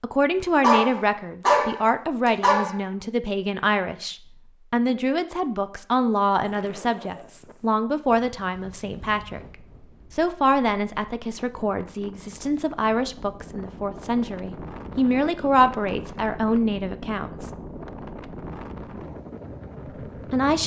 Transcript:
According to our native records, the art of writing was known to the pagan Irish, and the Druids had books on law and other subjects long before the time of St. Patrick. So far then as Ethicus records the existence of Irish books in the 4th century, he merely corroborates our own native accounts. And I